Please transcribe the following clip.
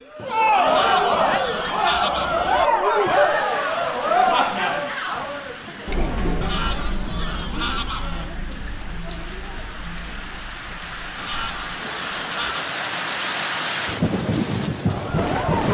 (no speech)